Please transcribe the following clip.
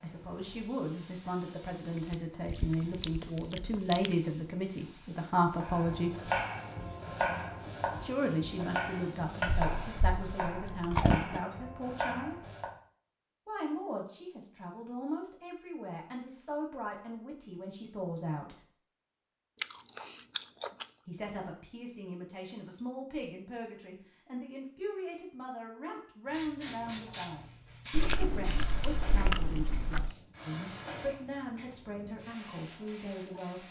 I suppose she would, responded the President hesitatingly, looking toward the two ladies of the committee with a half apology. Assuredly she must be looked after without, if that was the way the town felt about her, poor child. Why, Maude, she has travelled almost everywhere, and is so bright and witty when she thaws out. He set up a piercing imitation of a small pig in purgatory, and the infuriated mother ramped round and round the side. Mr. Brent was trampled into slush, but Nan had sprained her ankle 3 days ago,